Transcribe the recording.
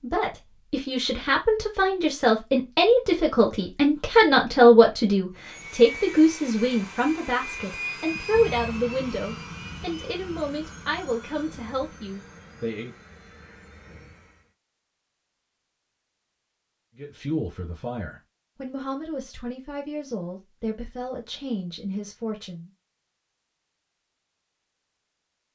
But if you should happen to find yourself in any difficulty and cannot tell what to do, take the goose's wing from the basket and throw it out of the window, and in a moment I will come to help you. They get fuel for the fire. When Muhammad was 25 years old, there befell a change in his fortune.